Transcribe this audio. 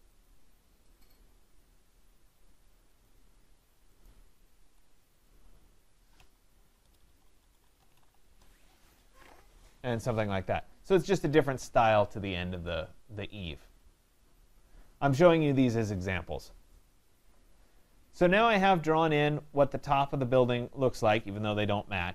And something like that. So it's just a different style to the end of the eave. I'm showing you these as examples. So now I have drawn in what the top of the building looks like, even though they don't match.